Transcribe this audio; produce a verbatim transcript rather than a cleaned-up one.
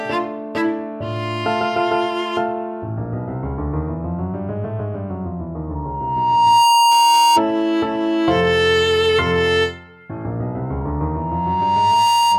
(no speech)